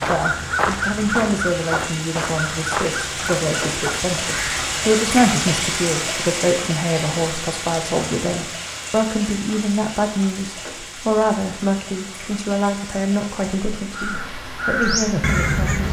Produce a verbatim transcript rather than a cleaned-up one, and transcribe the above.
Well, having torn his overlating uniform to his fist, was likely too expensive. He would dismount as Mister Fuel, because oats and hay of a horse cost five souls a day. Welcome be even that bad news. Or rather, Marquis, since you are allowed to pay, I'm not quite indifferent to you. Let me hear nothing of